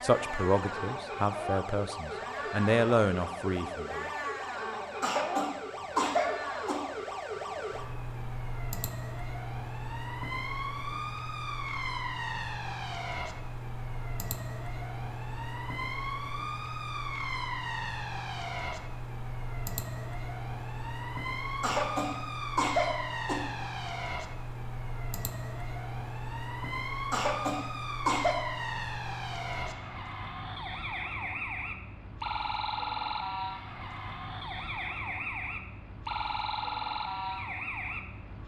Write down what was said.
Such prerogatives have fair persons, and they alone are free from them.